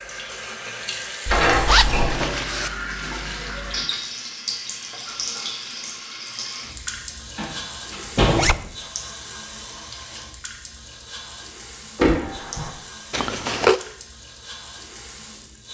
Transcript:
(no speech)